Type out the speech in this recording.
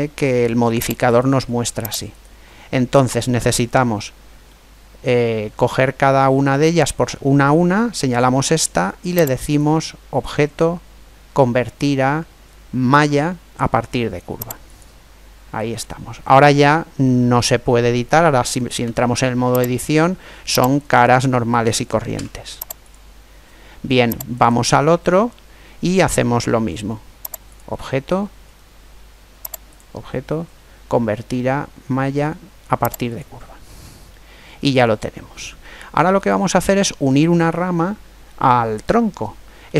que el modificador nos muestra así. Entonces necesitamos coger cada una de ellas por una a una, señalamos esta y le decimos objeto, convertir a malla a partir de curva. Ahí estamos. Ahora ya no se puede editar, ahora si entramos en el modo edición son caras normales y corrientes. Bien, vamos al otro y hacemos lo mismo. Objeto, convertir a malla a partir de curva. Y ya lo tenemos. Ahora lo que vamos a hacer es unir una rama al tronco.